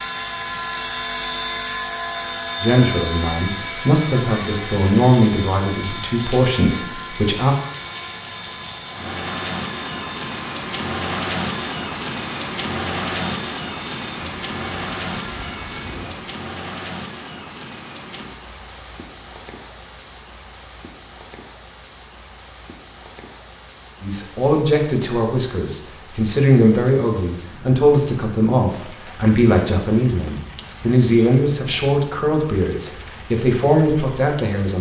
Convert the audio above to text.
Genghis must have had this door normally divided into two portions, which after these all objected to our whiskers, considering them very ugly, and told us to cut them off, and be like Japanese men. The New Zealanders have short, curled beards. If they formerly plucked out the hairs on